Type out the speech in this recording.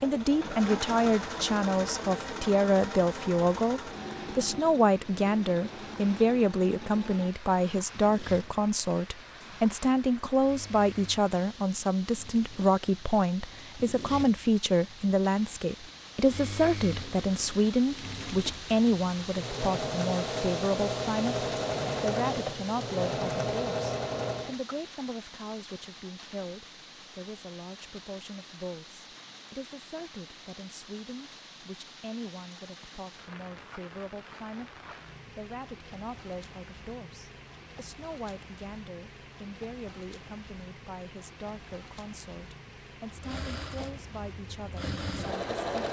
In the deep and retired channels of Tierra del Fuego, the snow-white gander, invariably accompanied by his darker consort, and standing close by each other on some distant rocky point, is a common feature in the landscape. It is asserted that in Sweden, which any one would have thought a more favourable climate, the rabbit cannot live out of doors. From the great number of cows which have been killed, there is a large proportion of bulls. It is asserted that in Sweden, which any one would have thought a more favourable climate, the rabbit cannot live out of doors. The snow-white gander, invariably accompanied by his darker consort, and standing close by each other on some distant